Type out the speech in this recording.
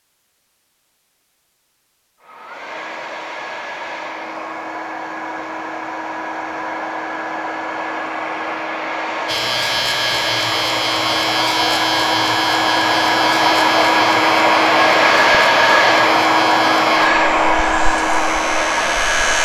(no speech)